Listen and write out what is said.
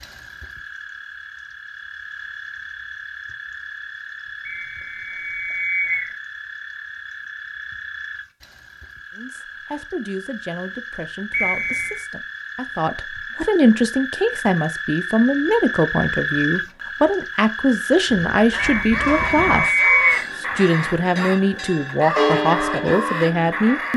Has produced a general depression throughout the system. I thought, what an interesting case I must be from a medical point of view. What an acquisition I should be to a class. Students would have no need to walk the hospitals if they had me.